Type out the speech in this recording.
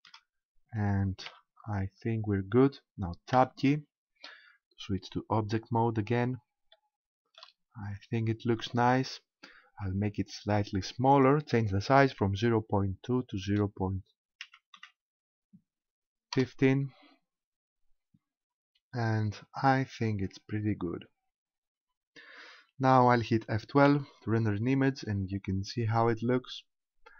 And I think we're good. Now Tab key, switch to object mode again. I think it looks nice. I'll make it slightly smaller, change the size from 0.2 to 0.15, and I think it's pretty good. Now I'll hit F12 to render an image, and you can see how it looks.